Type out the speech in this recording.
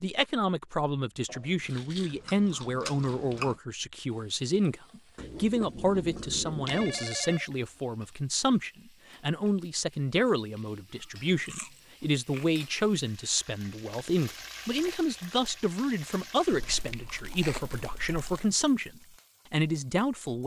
The economic problem of distribution really ends where owner or worker secures his income. Giving a part of it to someone else is essentially a form of consumption, and only secondarily a mode of distribution. It is the way chosen to spend the wealth income. But income is thus diverted from other expenditure, either for production or for consumption, and it is doubtful